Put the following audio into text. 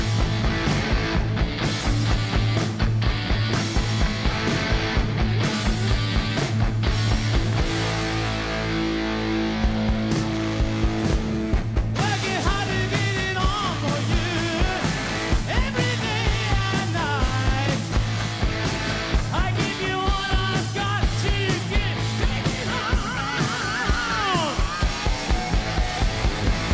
(no speech)